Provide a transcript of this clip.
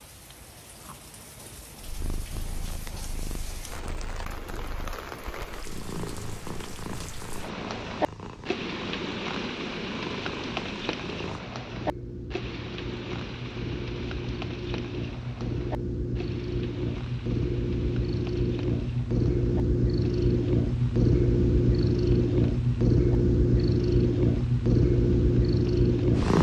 (no speech)